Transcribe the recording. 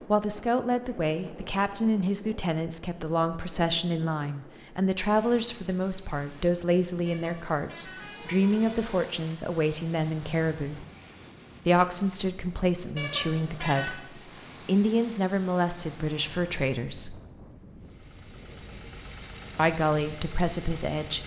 While the scout led the way, the captain and his lieutenants kept the long procession in line, and the travellers for the most part dozed lazily in their carts, dreaming of the fortunes awaiting them in Cariboo. The oxen stood complacently chewing the cud. Indians never molested British fur traders. By golly, to precipice edge,